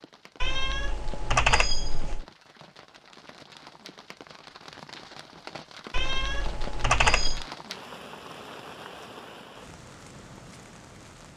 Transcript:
(no speech)